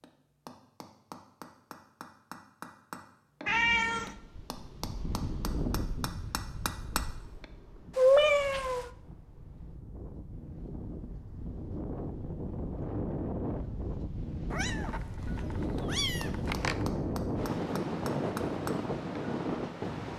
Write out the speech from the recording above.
(no speech)